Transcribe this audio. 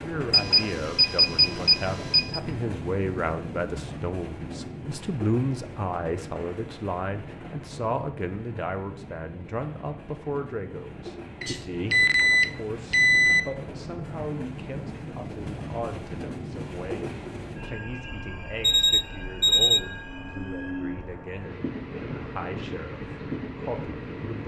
Your idea of governing what's tapping his way round by the stones. Mr. Bloom's eyes followed its line and saw again the Dyeworks band drawn up before Drago's. Pity, of course, but somehow you can't stop holding on to them some way. Chinese eating eggs 50 years old, blue and green again. Hi, Sheriff. Coffee.